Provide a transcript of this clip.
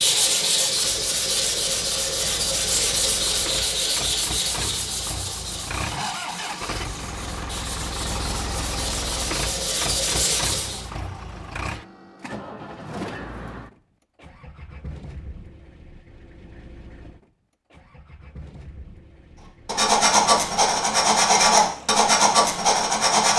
(no speech)